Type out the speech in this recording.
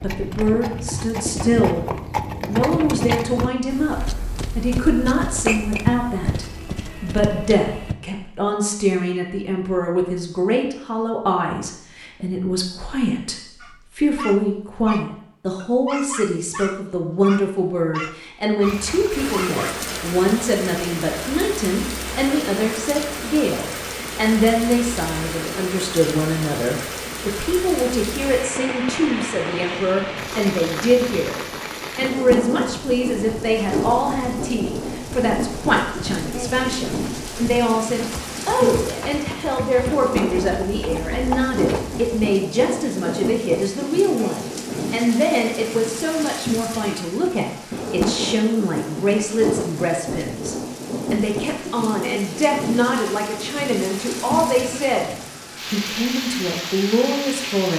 But the bird stood still. No one was there to wind him up, and he could not sing without that. But Death kept on staring at the emperor with his great hollow eyes, and it was quiet, fearfully quiet. The whole city spoke of the wonderful bird, and when two people met, one said nothing but Linton, and the other said Gale, and then they sighed and understood one another. The people were to hear it sing too, said the emperor, and they did hear it, and were as much pleased as if they had all had tea, for that's quite the Chinese fashion. And they all said, "Oh," and held their forefingers up in the air and nodded. It made just as much of a hit as the real one. And then it was so much more fun to look at. It shone like bracelets and breastpins. And they kept on, and Death nodded like a Chinaman to all they said. He came into a glorious forest.